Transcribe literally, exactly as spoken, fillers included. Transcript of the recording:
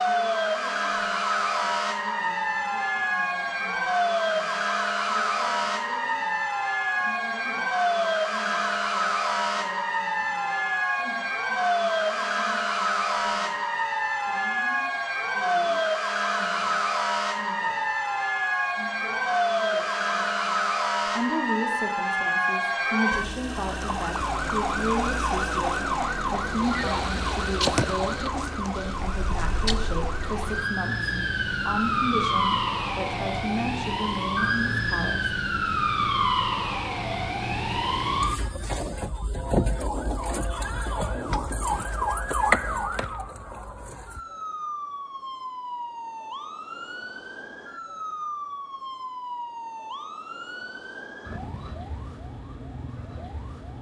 Under these circumstances, the magician thought it best to agree with Soussio that King Priam should be restored to his kingdom and his natural shape for six months, on condition that Tryphena should remain in his palace.